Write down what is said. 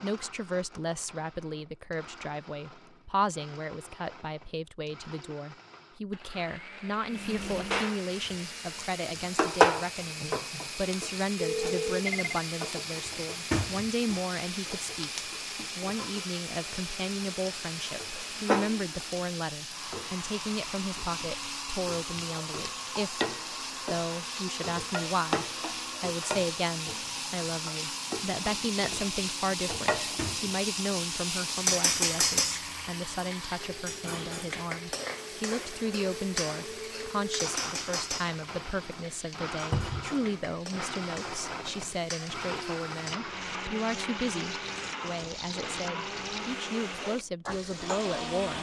Noakes traversed less rapidly the curved driveway, pausing where it was cut by a paved way to the door. He would care, not in fearful accumulation of credit against the day of reckoning, but in surrender to the brimming abundance of their store. One day more and he could speak. One evening of companionable friendship. He remembered the foreign letter, and taking it from his pocket, tore open the envelope. If, though, you should ask me why, I would say again, I love you. That Becky meant something far different. He might have known from her humble acquiescence, and the sudden touch of her hand on his arm. He looked through the open door, conscious for the first time of the perfectness of the day. Truly, though, Mr. Noakes, she said in a straightforward manner, you are too busy. Way, as it said, each new explosive deals a blow at war.